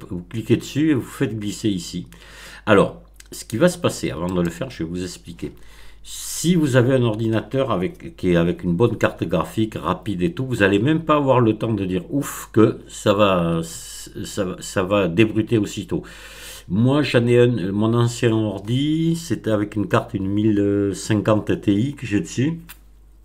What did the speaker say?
Vous cliquez dessus et vous faites glisser ici. Alors, ce qui va se passer, avant de le faire, je vais vous expliquer. Si vous avez un ordinateur qui est avec une bonne carte graphique, rapide et tout, vous n'allez même pas avoir le temps de dire ouf que ça va débruter aussitôt. Moi, j'en ai mon ancien ordi, c'était avec une carte, une 1050 Ti que j'ai dessus.